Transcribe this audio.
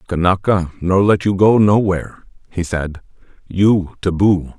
"Kanaka nor let you go nowhere," he said. "You, Taboo,